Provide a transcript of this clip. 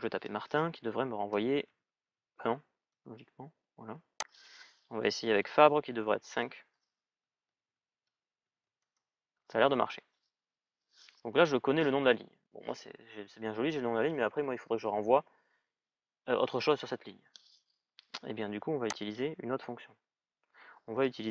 Je vais taper Martin qui devrait me renvoyer... Ah non, logiquement, voilà. On va essayer avec Fabre qui devrait être 5. Ça a l'air de marcher. Donc là, je connais le nom de la ligne. Bon, moi, c'est bien joli, j'ai le nom de la ligne, mais après, moi, il faudrait que je renvoie autre chose sur cette ligne. Et bien, du coup, on va utiliser une autre fonction. On va utiliser